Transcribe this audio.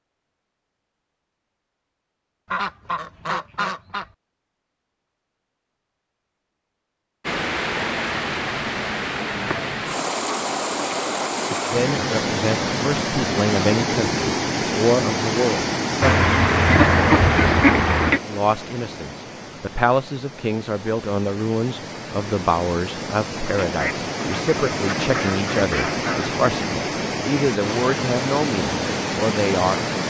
Then represents the first peopling of any country or of the world. Lost innocence. The palaces of kings are built on the ruins of the bowers of paradise. Reciprocally checking each other is farcical. Either the words have no meaning, or they are